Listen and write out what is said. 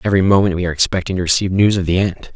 Every moment we are expecting to receive news of the end.